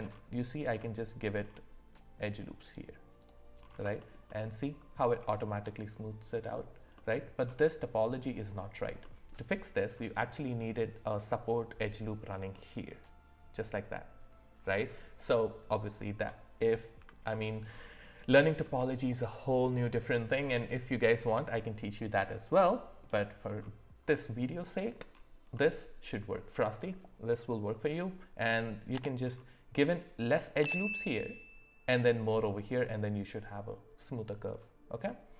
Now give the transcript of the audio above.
you see I can just give it edge loops here, right? And see how it automatically smooths it out, right? But this topology is not right. To fix this, you actually needed a support edge loop running here, just like that, right? So obviously learning topology is a whole new different thing, and if you guys want, I can teach you that as well. But for this video's sake, this should work. Frosty, this will work for you, and you can just give in less edge loops here and then more over here, and then you should have a smoother curve. Okay,